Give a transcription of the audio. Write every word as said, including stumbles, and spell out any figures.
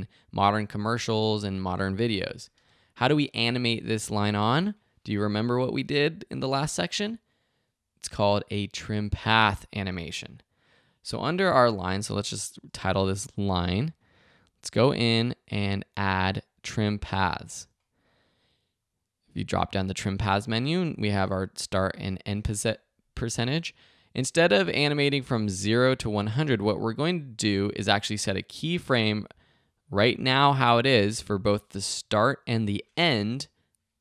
modern commercials and modern videos. How do we animate this line on? Do you remember what we did in the last section? It's called a trim path animation. So under our line, so let's just title this line. Let's go in and add trim paths. If you drop down the trim paths menu, we have our start and end percentage. Instead of animating from zero to one hundred, what we're going to do is actually set a keyframe right now how it is for both the start and the end